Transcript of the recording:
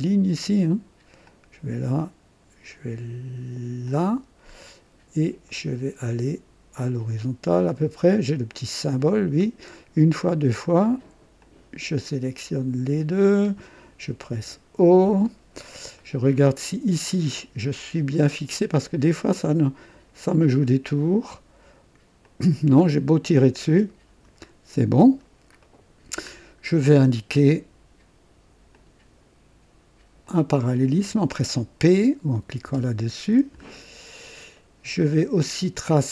ligne ici. Hein. Je vais là, et je vais aller à l'horizontale à peu près. J'ai le petit symbole, oui. Une fois, deux fois. Je sélectionne les deux. Je presse O. Je regarde si ici, je suis bien fixé, parce que des fois, ça me joue des tours. Non, j'ai beau tirer dessus. C'est bon. Je vais indiquer un parallélisme en pressant P ou en cliquant là-dessus. Je vais aussi tracer